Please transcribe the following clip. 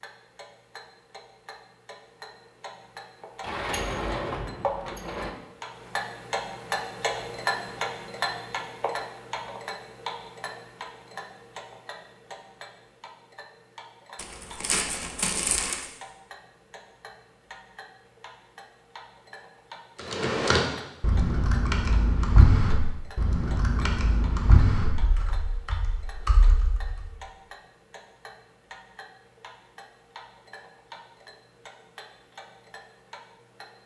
(no speech)